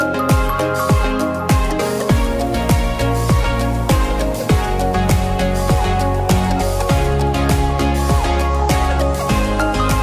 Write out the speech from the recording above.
(no speech)